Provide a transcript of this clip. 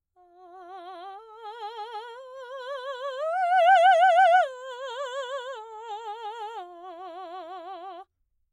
(no speech)